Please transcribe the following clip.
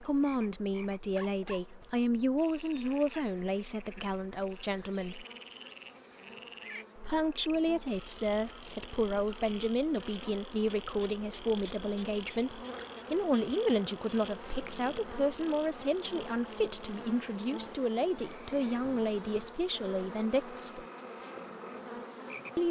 "Command me, my dear lady, I am yours and yours only," said the gallant old gentleman. "Punctually at 8, sir," said poor old Benjamin, obediently recording his formidable engagement. In all England you could not have picked out a person more essentially unfit to be introduced to a young lady especially, than Dexter.